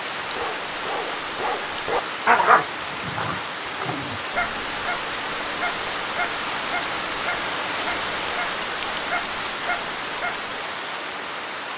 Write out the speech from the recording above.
(no speech)